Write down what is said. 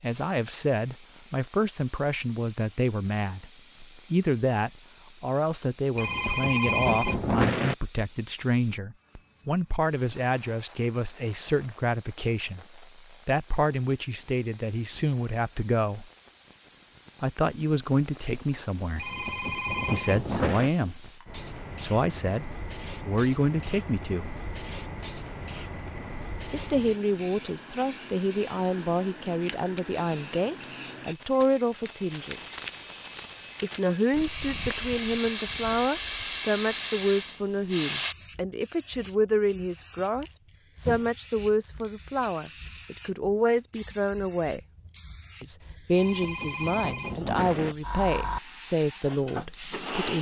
As I have said, my first impression was that they were mad. Either that, or else that they were playing it off on an unprotected stranger. One part of his address gave us a certain gratification, that part in which he stated that he soon would have to go. "I thought you was going to take me somewhere." He said, "So I am." So I said, "Where are you going to take me to?" Mr. Henry Waters thrust the heavy iron bar he carried under the iron gate and tore it off its hinges. If Nahoon stood between him and the flower, so much the worse for Nahoon, and if it should wither in his grasp, so much the worse for the flower. It could always be thrown away. "Vengeance is mine, and I will repay, saith the Lord."